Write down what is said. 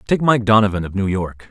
Take Mike Donovan of New York.